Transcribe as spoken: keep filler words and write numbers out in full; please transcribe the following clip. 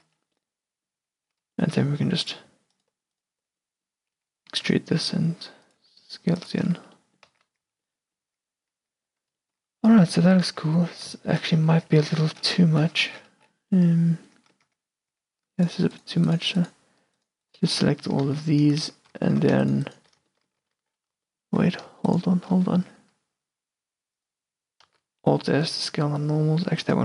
And then we can just extrude this and scale it in. Alright, so that looks cool. This actually might be a little too much. Um, yeah, this is a bit too much. So just select all of these and then... Wait, hold on, hold on. Alt S to scale on normals. Actually, that one